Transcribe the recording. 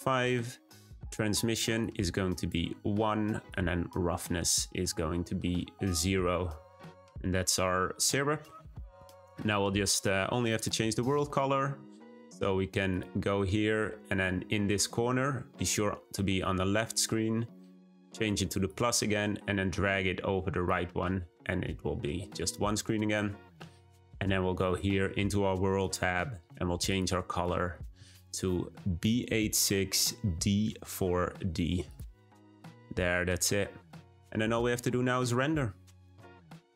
5. Transmission is going to be 1, and then roughness is going to be 0. And that's our syrup. Now we'll just only have to change the world color. So we can go here and then in this corner, be sure to be on the left screen, change it to the plus again, and then drag it over the right one, and it will be just one screen again. And then we'll go here into our world tab and we'll change our color to B86D4D. There, that's it. And then all we have to do now is render.